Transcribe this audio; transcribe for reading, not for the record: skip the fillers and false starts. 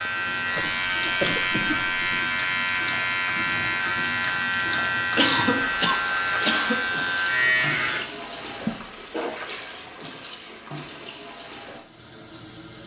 (no speech)